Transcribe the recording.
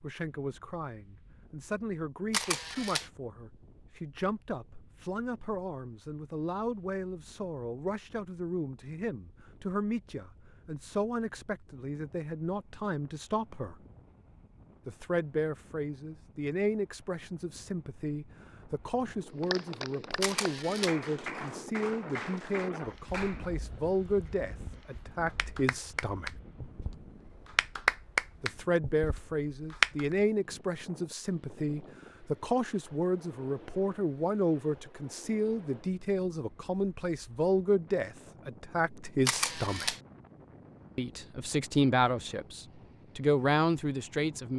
Rashenka was crying, and suddenly her grief was too much for her. She jumped up, flung up her arms, and with a loud wail of sorrow rushed out of the room to him, to her Mitya, and so unexpectedly that they had not time to stop her. The threadbare phrases, the inane expressions of sympathy, the cautious words of a reporter won over to conceal the details of a commonplace vulgar death attacked his stomach. The threadbare phrases, the inane expressions of sympathy, the cautious words of a reporter won over to conceal the details of a commonplace vulgar death attacked his stomach. Fleet of 16 battleships to go round through the Straits of